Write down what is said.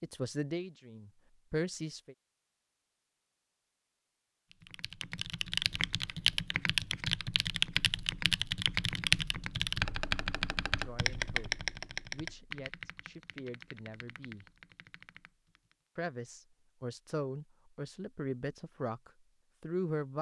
It was the daydream, Percy's favorite. Joy and hope, which yet she feared could never be. Crevice, or stone, or slippery bits of rock, threw her